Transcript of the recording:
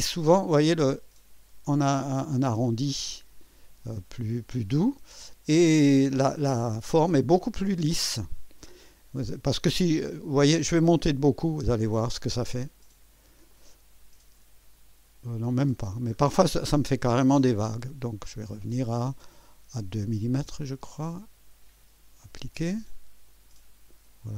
Souvent, vous voyez, on a un arrondi plus doux et la forme est beaucoup plus lisse. Parce que si, vous voyez, je vais monter de beaucoup, vous allez voir ce que ça fait. Non, même pas. Mais parfois, ça me fait carrément des vagues. Donc, je vais revenir à 2 mm, je crois. Appliquer.